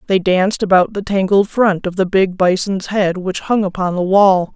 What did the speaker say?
They danced about the tangled front of the big bison's head which hung upon the wall.